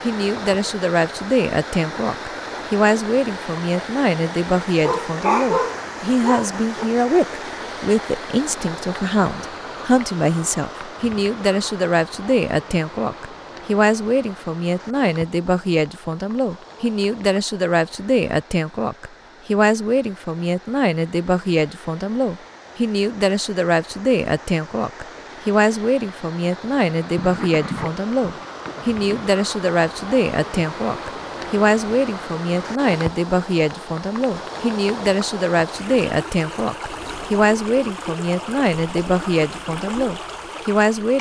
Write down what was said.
He knew that I should arrive today at 10 o'clock. He was waiting for me at 9 at the Barrière de Fontainebleau. He has been here a week, with the instinct of a hound, hunting by himself. He knew that I should arrive today at 10 o'clock. He was waiting for me at 9 at the Barrière de Fontainebleau. He knew that I should arrive today at 10 o'clock. He was waiting for me at 9 at the Barrière de Fontainebleau. He knew that I should arrive today at 10 o'clock. He was waiting for me at 9 at the Barrière de Fontainebleau. He knew that I should arrive today at 10 o'clock. He was waiting for me at 9 at the Barrière de Fontainebleau. He knew that I should arrive today at 10 o'clock. He was waiting for me at 9 at the Barrière de Fontainebleau. He was waiting